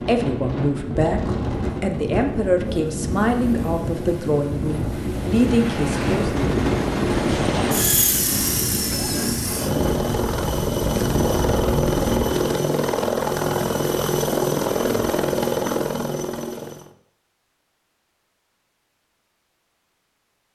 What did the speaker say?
Everyone moved back, and the emperor came smiling out of the drawing room, leading his host.